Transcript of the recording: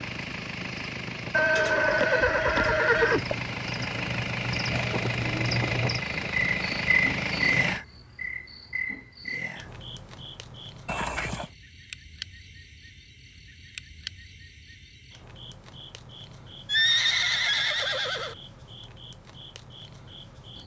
(no speech)